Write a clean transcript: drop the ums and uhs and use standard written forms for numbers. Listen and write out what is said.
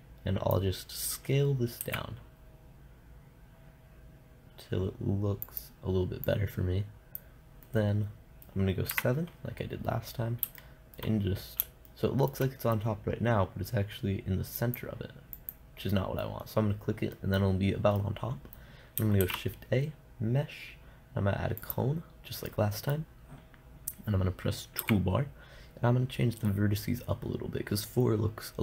And I'll just scale this down till it looks a little bit better for me. Then I'm going to go 7 like I did last time, and just, so it looks like it's on top right now, but it's actually in the center of it, which is not what I want. So I'm going to click it, and then it'll be about on top. I'm going to go Shift A, Mesh, I'm going to add a cone, just like last time, and I'm going to press Toolbar, and I'm going to change the vertices up a little bit, because 4 looks a